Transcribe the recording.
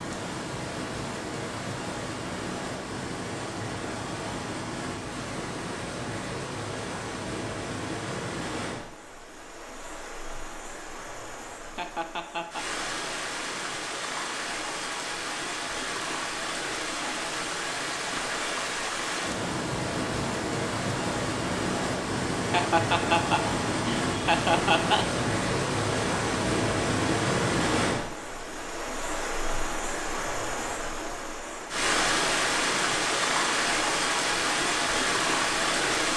(no speech)